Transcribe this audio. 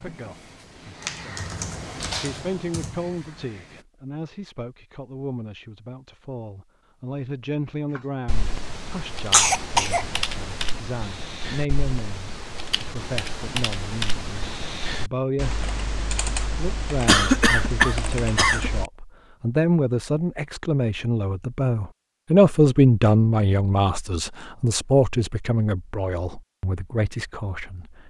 Quick go. He was fainting with cold and fatigue, and as he spoke he caught the woman as she was about to fall, and laid her gently on the ground. "Hush, child," Zan, "name your name." It was best that none knew. Bowyer looked round as the visitor entered the shop, and then with a sudden exclamation lowered the bow. "Enough has been done, my young masters, and the sport is becoming a broil." With the greatest caution